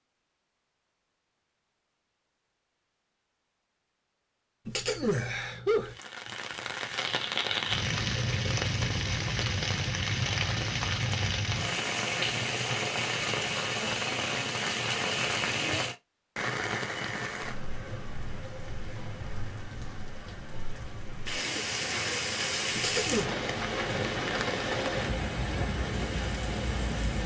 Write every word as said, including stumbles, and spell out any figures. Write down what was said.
(no speech)